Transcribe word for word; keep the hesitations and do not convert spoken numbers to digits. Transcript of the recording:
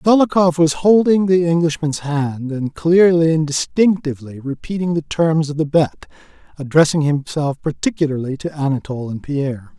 Dólokhov was holding the Englishman's hand and clearly and distinctively repeating the terms of the bet, addressing himself particularly to Anatole and Pierre.